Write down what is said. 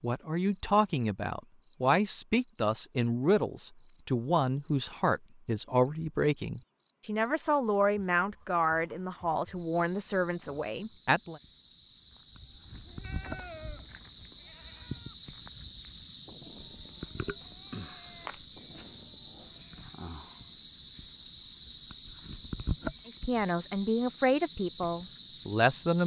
What are you talking about? Why speak thus in riddles to one whose heart is already breaking?" She never saw Laurie mount guard in the hall to warn the servants away. At length, pianos and being afraid of people. Less than a